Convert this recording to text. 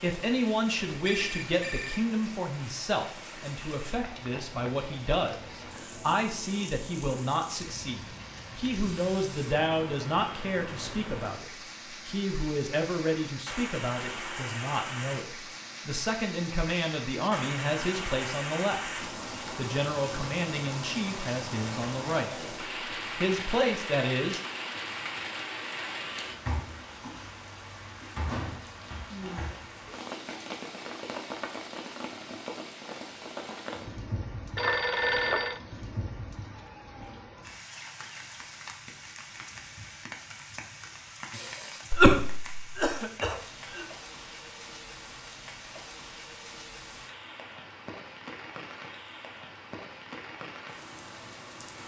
If anyone should wish to get the kingdom for himself, and to effect this by what he does, I see that he will not succeed. He who knows the Tao does not care to speak about it. He who is ever ready to speak about it does not know it. The second in command of the army has his place on the left. The general commanding in chief has his on the right. His place, that is,